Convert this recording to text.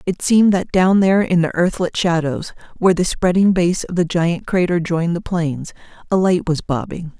It seemed that down there in the earthlit shadows, where the spreading base of the giant crater joined the plains, a light was bobbing.